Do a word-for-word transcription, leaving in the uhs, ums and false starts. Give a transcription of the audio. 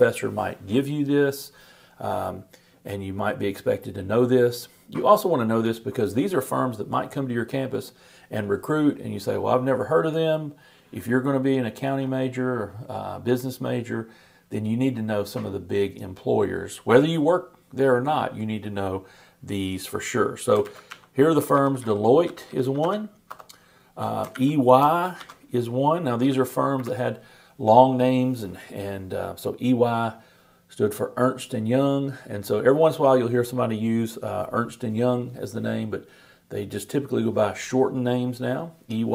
professor might give you this, um, and you might be expected to know this. You also want to know this because these are firms that might come to your campus and recruit, and you say, well, I've never heard of them. If you're going to be an accounting major or uh, business major, then you need to know some of the big employers. Whether you work there or not, you need to know these for sure. So here are the firms. Deloitte is one. Uh, E Y is one. Now these are firms that had long names, and, and uh, so E Y stood for Ernst and Young, and so every once in a while you'll hear somebody use uh, Ernst and Young as the name, but they just typically go by shortened names now, E Y.